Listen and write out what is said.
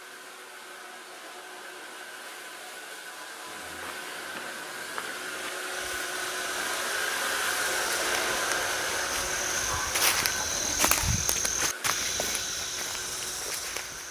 (no speech)